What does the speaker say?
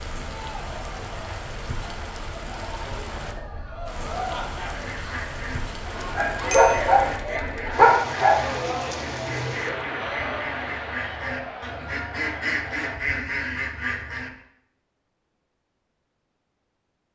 (no speech)